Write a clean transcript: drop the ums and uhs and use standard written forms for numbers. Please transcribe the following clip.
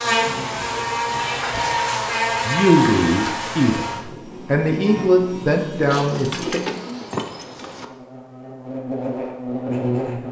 You lose eagle. And the eaglet bent down its